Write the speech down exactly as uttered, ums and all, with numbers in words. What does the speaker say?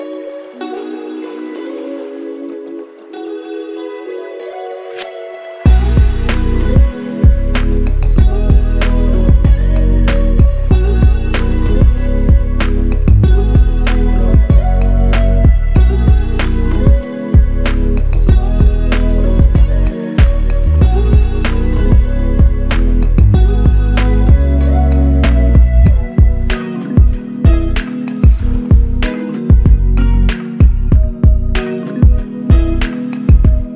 (no speech)